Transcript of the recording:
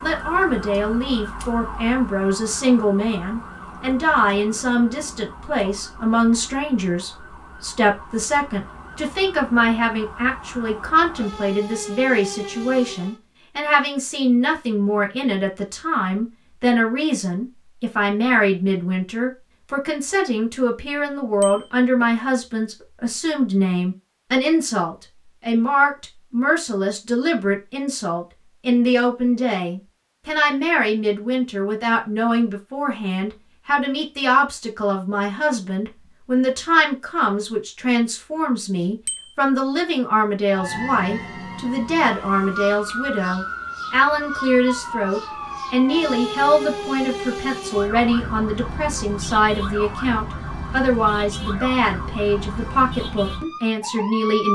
Let Armadale leave Thorpe Ambrose a single man, and die in some distant place among strangers. Step the second, to think of my having actually contemplated this very situation, and having seen nothing more in it at the time than a reason, if I married Midwinter, for consenting to appear in the world under my husband's assumed name, an insult, a marked, merciless, deliberate insult, in the open day. Can I marry Midwinter without knowing beforehand how to meet the obstacle of my husband when the time comes which transforms me from the living Armadale's wife to the dead Armadale's widow? Allan cleared his throat, and Neelie held the point of her pencil ready on the depressing side of the account, otherwise the bad page of the pocketbook, answered Neelie